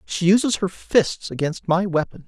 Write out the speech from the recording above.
She uses her fists against my weapon.